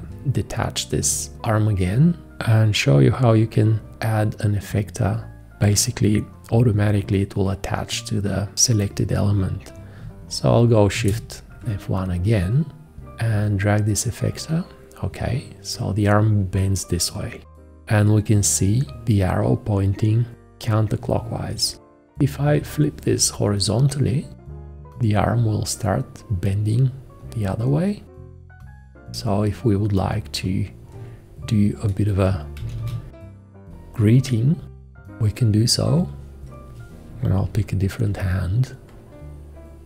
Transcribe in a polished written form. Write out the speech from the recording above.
detach this arm again and show you how you can add an effector. Basically, automatically it will attach to the selected element. So I'll go Shift F1 again and drag this effector. Okay, so the arm bends this way and we can see the arrow pointing counterclockwise. If I flip this horizontally, the arm will start bending the other way. So if we would like to do a bit of a greeting, we can do so. And I'll pick a different hand